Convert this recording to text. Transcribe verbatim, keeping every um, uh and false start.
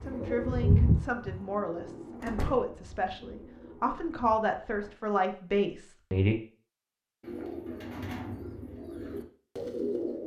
Some driveling, consumptive moralists, and poets especially, often call that thirst for life base. Lady.